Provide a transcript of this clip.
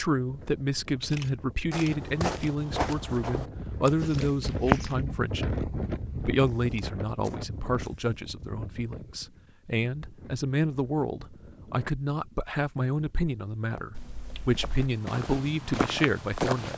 true that Miss Gibson had repudiated any feelings towards Reuben other than those of old-time friendship, but young ladies are not always impartial judges of their own feelings, and, as a man of the world, I could not but have my own opinion on the matter, which opinion I believed to be shared by Thorndyke.